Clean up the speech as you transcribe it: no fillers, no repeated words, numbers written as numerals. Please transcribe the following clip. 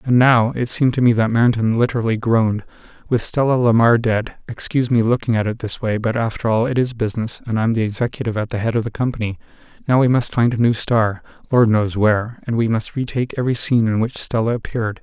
And now it seemed to me that Merrington literally groaned. With Stella Lamar dead, excuse me looking at it this way, but after all, it is business, and I'm the executive at the head of the company. Now we must find a new star, Lord knows where, and we must retake every scene in which Stella appeared.